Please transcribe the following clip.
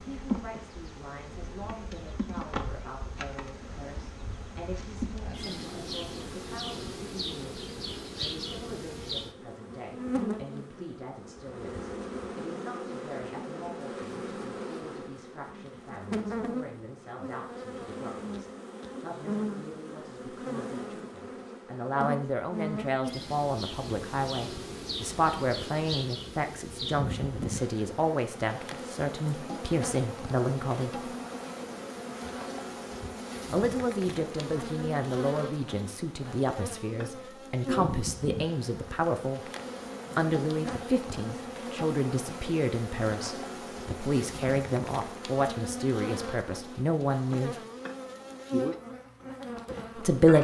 He who writes these lines has long been a challenger about the federalist curse, and if he speaks in the power to continue, he still exists at the present day, and he pleads as it still is. It is not a very abnormal thing to conclude that these fractured families pouring themselves out into the darkness, not knowing really what has become of their children, and allowing their own entrails to fall on the public highway, the spot where plain effects its junction with the city is always stamped with certain piercing melancholy. A little of Egypt and Bohemia and the lower regions suited the upper spheres, encompassed the aims of the powerful. Under Louis XV, children disappeared in Paris. The police carried them off for what mysterious purpose no one knew. To Billy.